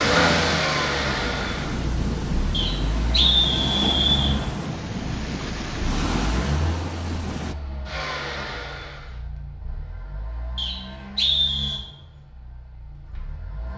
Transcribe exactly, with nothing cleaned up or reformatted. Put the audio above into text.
(no speech)